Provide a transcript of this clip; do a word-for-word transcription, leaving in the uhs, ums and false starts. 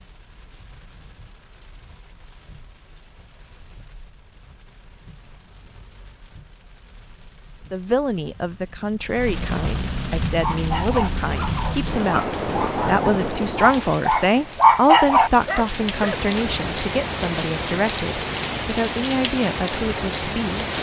The villainy of the contrary kind, I said, meaning womankind, keeps him out. That wasn't too strong for us, eh? All then stalked off in consternation to get somebody as directed, without any idea of who it was to be.